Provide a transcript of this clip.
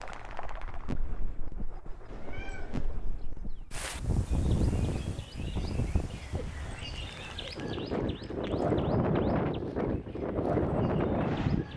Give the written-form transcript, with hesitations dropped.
(no speech)